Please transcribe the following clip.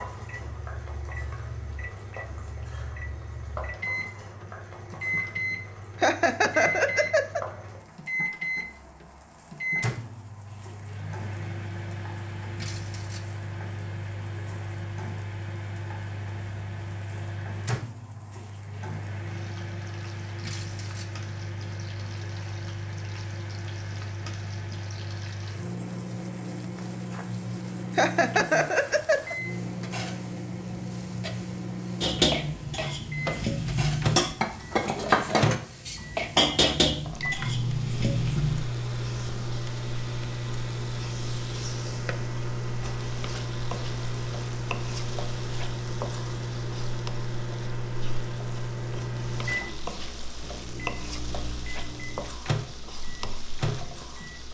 (no speech)